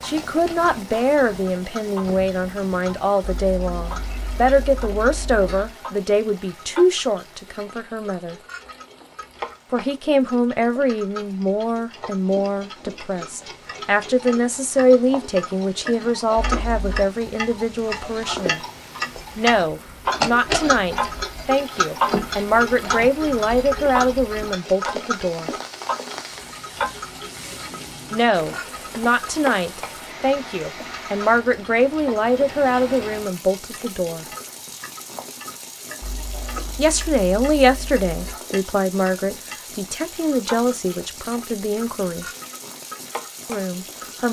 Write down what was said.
She could not bear the impending weight on her mind all the day long. Better get the worst over. The day would be too short to comfort her mother. For he came home every evening more and more depressed. After the necessary leave-taking which he had resolved to have with every individual parishioner. "No, not tonight, thank you," and Margaret gravely lighted her out of the room and bolted the door. "No, not tonight, thank you," and Margaret gravely lighted her out of the room and bolted the door. "Yesterday, only yesterday," replied Margaret, detecting the jealousy which prompted the inquiry. Her